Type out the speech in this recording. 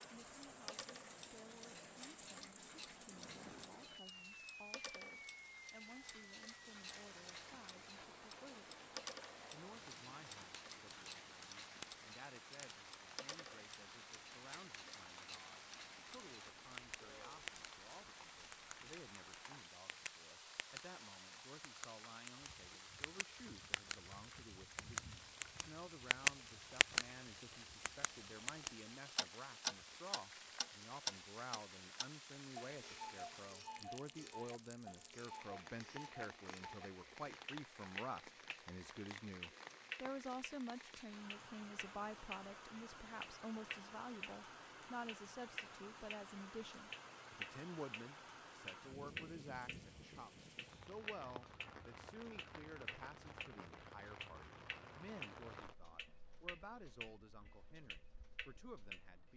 There were 3 sons, 16 of all cousins, all told, and once we ranged them in order of size and took their verdict. "The north is my home," said the old lady, "and at its edge is the same great desert that surrounds this land of Oz. Toto was a fine curiosity to all the people, for they had never seen a dog before." At that moment Dorothy saw lying on the table the silver shoes that had belonged to the Witch of the East. She smelled around the stuffed man as if he suspected there might be a nest of rats in the straw, and he often growled in an unfriendly way at the Scarecrow. And Dorothy oiled them, and the Scarecrow bent them carefully until they were quite free from rust and as good as new. There was also much training that came as a by-product, and was perhaps almost as valuable, not as a substitute, but as an addition. The Tin Woodman set to work with his axe and chopped so well that soon he cleared a passage for the entire party. The men, Dorothy thought, were about as old as Uncle Henry, for 2 of them had